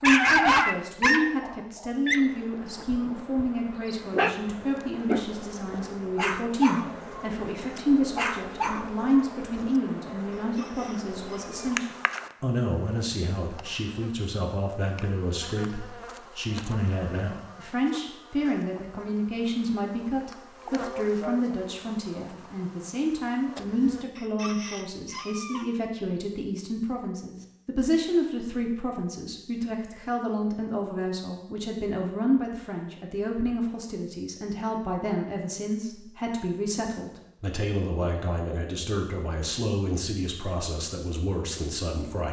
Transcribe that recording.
From the very first, women had kept steadily in view a scheme of forming a great coalition to curb the ambitious designs of Louis XIV, and for effecting this object, an alliance between England and the United Provinces was essential. Oh no, let us see how she fleets herself off that bit of a scrape she's playing at now. The French, fearing that the communications might be cut, withdrew from the Dutch frontier, and at the same time the Münster Cologne forces hastily evacuated the eastern provinces. The position of the three provinces, Utrecht, Gelderland and Overijssel, which had been overrun by the French at the opening of hostilities and held by them ever since, had to be resettled. The tale of the Black Diamond had disturbed her by a slow, insidious process that was worse than sudden fright.